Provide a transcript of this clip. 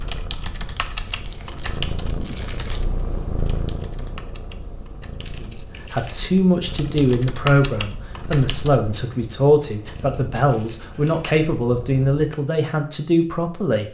had too much to do in the programme, and the Sloanes had retorted that the Bells were not capable of doing the little they had to do properly.